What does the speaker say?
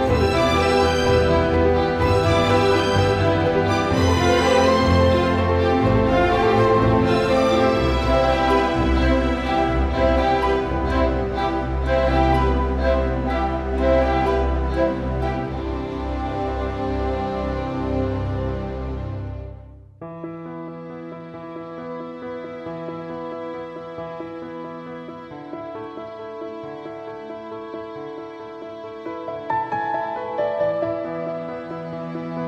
(no speech)